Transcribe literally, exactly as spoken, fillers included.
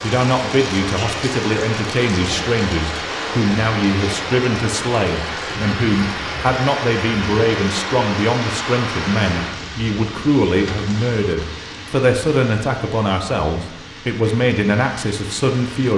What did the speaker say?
Did I not bid you to hospitably entertain these strangers, whom now ye have striven to slay, and whom, had not they been brave and strong beyond the strength of men, ye would cruelly have murdered? For their sudden attack upon ourselves, it was made in an access of sudden fury,